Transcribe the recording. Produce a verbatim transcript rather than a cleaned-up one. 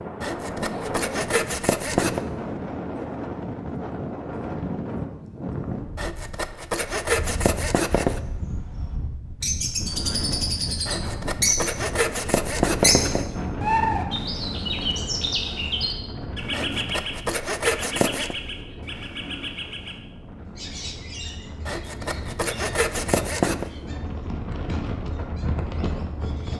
(no speech)